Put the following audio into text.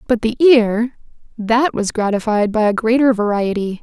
But the ear, that was gratified by a greater variety.